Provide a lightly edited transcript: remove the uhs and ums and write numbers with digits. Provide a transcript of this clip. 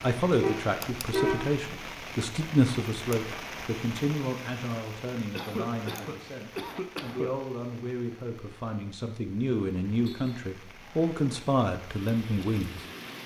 I follow the track with precipitation, the steepness of the slope, the continual agile turning of the line of descent, and the old unwearied hope of finding something new in a new country, all conspired to lend me wings.